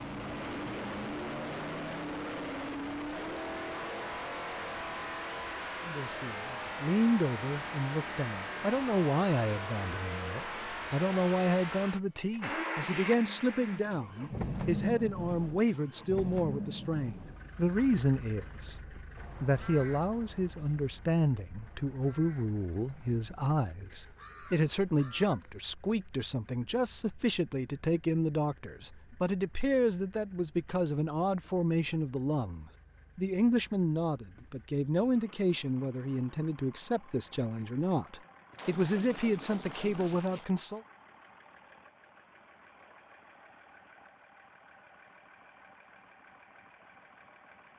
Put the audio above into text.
Leaned over and looked down. I don't know why I had gone to the middle. I don't know why I had gone to the tee. As he began slipping down, his head and arm wavered still more with the strain. The reason is that he allows his understanding to overrule his eyes. It had certainly jumped or squeaked or something just sufficiently to take in the doctors, but it appears that was because of an odd formation of the lungs. The Englishman nodded, but gave no indication whether he intended to accept this challenge or not. It was as if he had sent the cable without consulting.